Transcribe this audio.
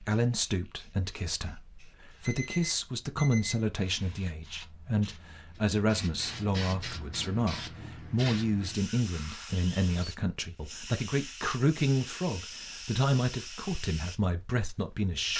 Ellen stooped and kissed her, for the kiss was the common salutation of the age, and, as Erasmus long afterwards remarked, more used in England than in any other country. Like a great croaking frog, that I might have caught him had my breath not been as